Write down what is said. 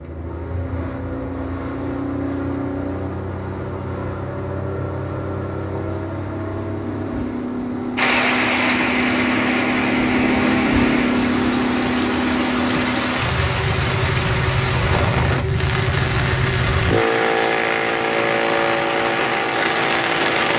(no speech)